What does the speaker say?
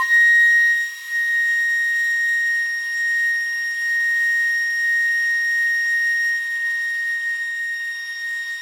(no speech)